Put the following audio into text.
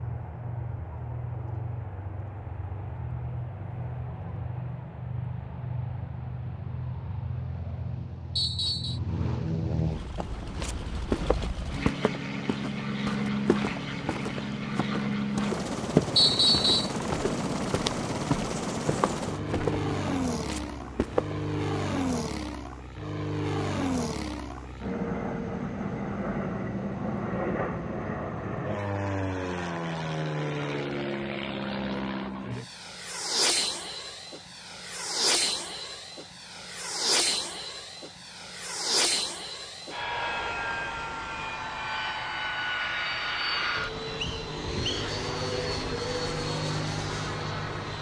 (no speech)